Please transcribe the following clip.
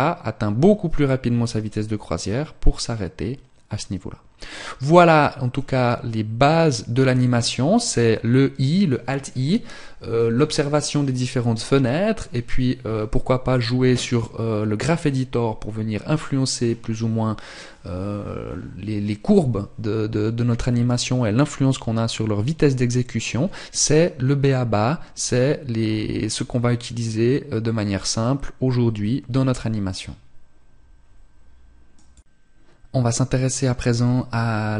atteint beaucoup plus rapidement sa vitesse de croisière pour s'arrêter à ce niveau-là. Voilà en tout cas les bases de l'animation, c'est le I, le Alt-I, l'observation des différentes fenêtres, et puis pourquoi pas jouer sur le Graph Editor pour venir influencer plus ou moins les courbes de notre animation et l'influence qu'on a sur leur vitesse d'exécution. C'est le b.a.-ba, c'est ce qu'on va utiliser de manière simple aujourd'hui dans notre animation. On va s'intéresser à présent à